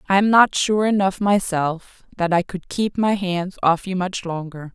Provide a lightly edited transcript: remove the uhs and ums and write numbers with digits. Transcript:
I'm not sure enough myself that I could keep my hands off you much longer.